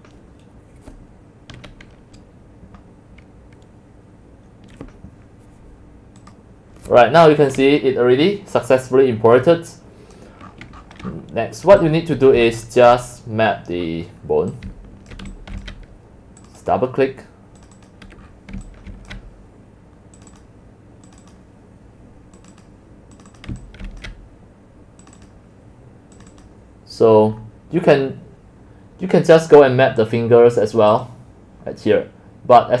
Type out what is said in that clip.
Right, now you can see it already successfully imported. Next, what you need to do is just map the bone. Just double click. So you can just go and map the fingers as well right here. But